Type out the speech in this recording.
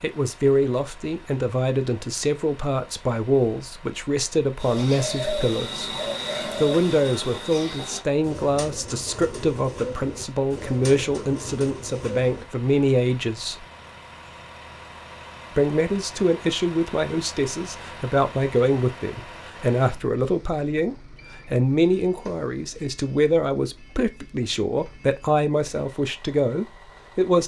It was very lofty and divided into several parts by walls which rested upon massive pillars. The windows were filled with stained glass descriptive of the principal commercial incidents of the bank for many ages. Bring matters to an issue with my hostesses about my going with them, and after a little parleying and many inquiries as to whether I was perfectly sure that I myself wished to go, it was